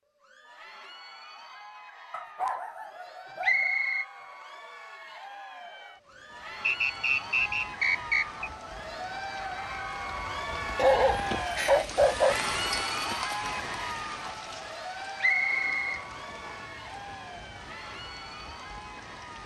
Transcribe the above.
(no speech)